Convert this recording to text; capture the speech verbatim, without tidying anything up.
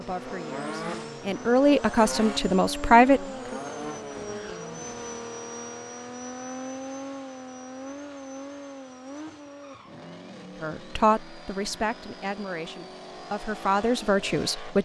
above her years, and early accustomed to the most private her taught the respect and admiration of her father's virtues, which